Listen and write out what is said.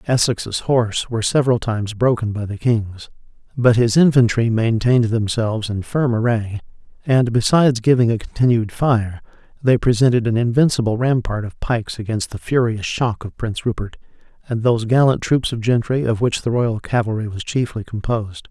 Essex's horse were several times broken by the king's, but his infantry maintained themselves in firm array, and besides giving a continued fire, they presented an invincible rampart of pikes against the furious shock of Prince Rupert, and those gallant troops of gentry of which the royal cavalry was chiefly composed.